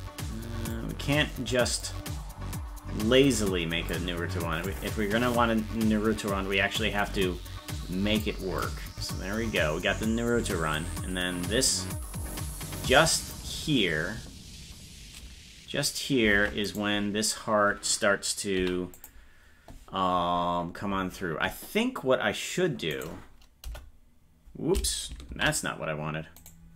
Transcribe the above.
We can't just lazily make a Naruto-on. If we're going to want a Naruto-on, we actually have to make it work. So there we go. We got the Naruto run. And then this, just here is when this heart starts to come on through. I think what I should do... Whoops, that's not what I wanted.